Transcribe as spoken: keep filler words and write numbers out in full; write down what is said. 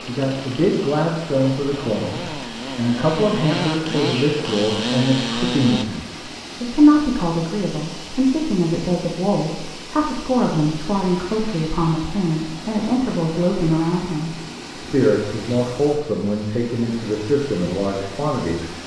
You got the big glass dome for the claw, and a couple of hampers for the lift roll and the cooking unit. It cannot be called agreeable, consisting as it does of wolves, half a score of them squatting closely upon the stand, and at intervals loping around him. Spirits is more wholesome when taken into the system in large quantities,